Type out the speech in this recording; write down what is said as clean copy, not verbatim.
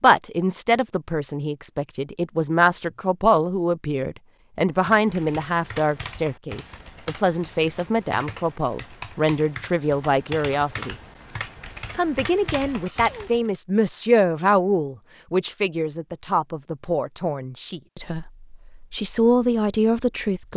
But instead of the person he expected, it was Master Cropole who appeared, and behind him in the half-dark staircase, the pleasant face of Madame Cropole, rendered trivial by curiosity. Come, begin again with that famous Monsieur Raoul, which figures at the top of the poor torn sheet. She saw the idea of the truth